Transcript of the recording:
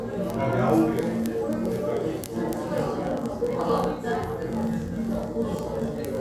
(no speech)